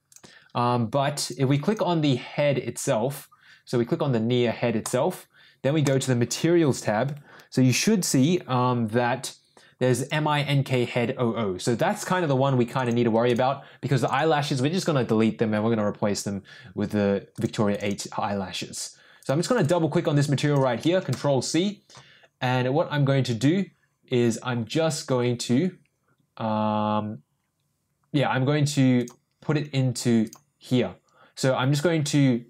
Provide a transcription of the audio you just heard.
But if we click on the head itself, so we click on the Nia head itself, then we go to the Materials tab. So you should see that there's MINK head 00. So that's kind of the one we kind of need to worry about, because the eyelashes, we're just going to delete them and we're going to replace them with the Victoria 8 eyelashes. So I'm just going to double click on this material right here, Control C. And what I'm going to do is I'm just going to, I'm going to put it into here. So I'm just going to